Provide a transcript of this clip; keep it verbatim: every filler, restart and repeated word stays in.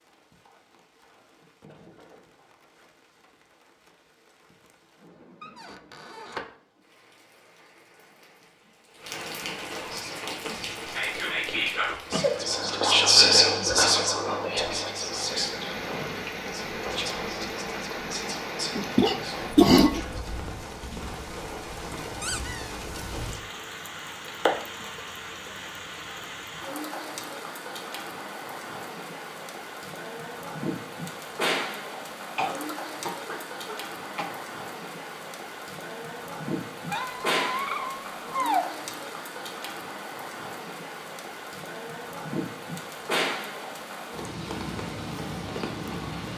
(no speech)